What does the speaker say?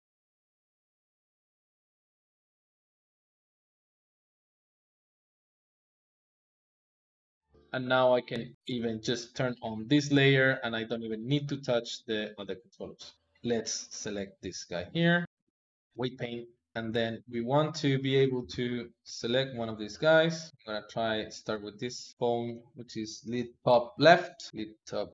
And now I can even just turn on this layer and I don't even need to touch the other controllers. Let's select this guy here, weight paint, and then we want to be able to select one of these guys. I'm gonna start with this phone, which is lead top left, lead top